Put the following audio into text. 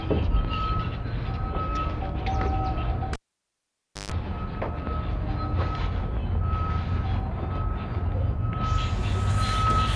(no speech)